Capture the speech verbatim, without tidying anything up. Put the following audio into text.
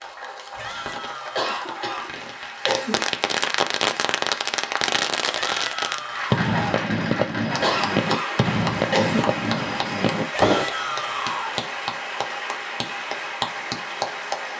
(no speech)